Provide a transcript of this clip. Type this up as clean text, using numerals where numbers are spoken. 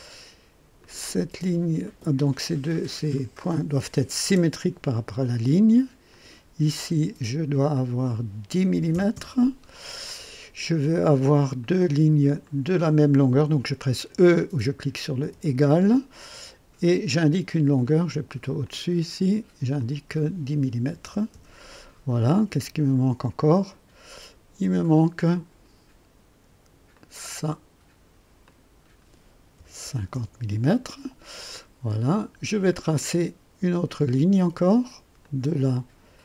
Cette ligne, donc ces points doivent être symétriques par rapport à la ligne. Ici, je dois avoir 10 mm. Je veux avoir deux lignes de la même longueur, donc je presse E ou je clique sur le égal. Et j'indique une longueur, je vais plutôt au-dessus ici, j'indique 10 mm. Voilà, qu'est-ce qui me manque encore? Il me manque ça. 50 mm. Voilà, je vais tracer une autre ligne encore de la